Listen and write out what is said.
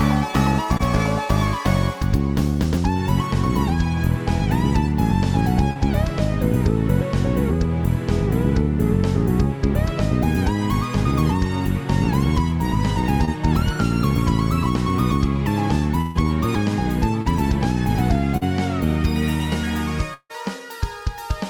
(no speech)